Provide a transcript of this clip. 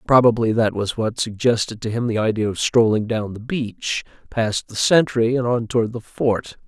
Probably that was what suggested to him the idea of strolling down the beach, past the sentry and on toward the fort.